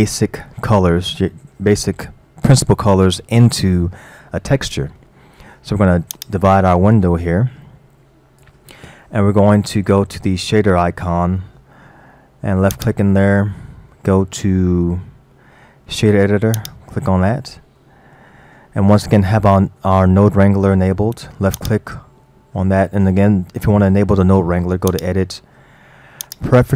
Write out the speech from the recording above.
basic colors, basic principal colors into a texture. So we're going to divide our window here, and we're going to go to the shader icon and left click in there, go to shader editor, click on that, and once again have our Node Wrangler enabled. Left click on that, and again if you want to enable the Node Wrangler, go to edit, preferences,